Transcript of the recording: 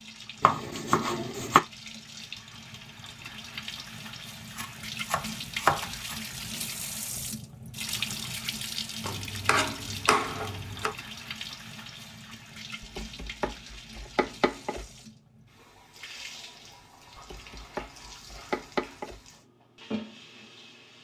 (no speech)